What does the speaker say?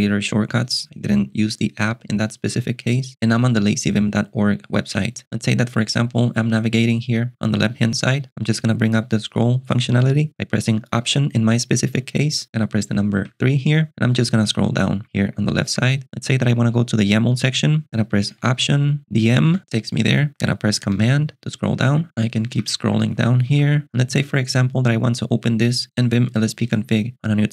shortcuts. I didn't use the app in that specific case, and I'm on the lazyvim.org website. Let's say that, for example, I'm navigating here on the left-hand side. I'm just going to bring up the scroll functionality by pressing Option in my specific case. I'm going to press the number 3 here, and I'm just going to scroll down here on the left side. Let's say that I want to go to the YAML section. I'm going to press Option, DM, takes me there. I'm going to press Command to scroll down. I can keep scrolling down here. And let's say, for example, that I want to open this nvim lsp config on a new